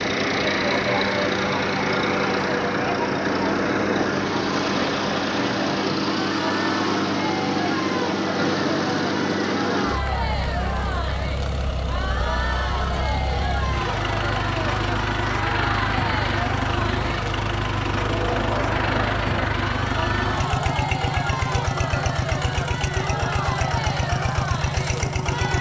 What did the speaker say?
(no speech)